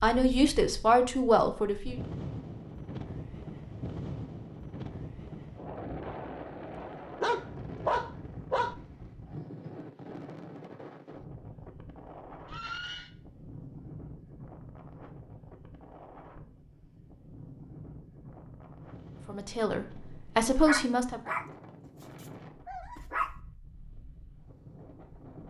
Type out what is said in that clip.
I know Eustace far too well for the future. From a tailor. I suppose he must have...